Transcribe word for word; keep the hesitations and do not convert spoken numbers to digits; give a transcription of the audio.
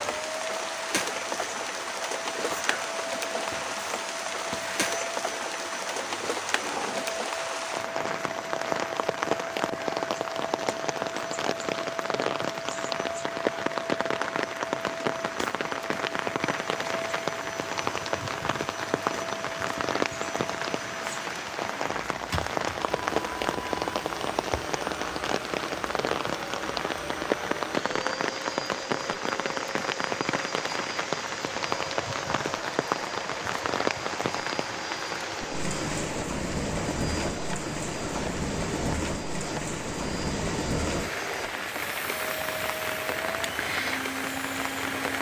(no speech)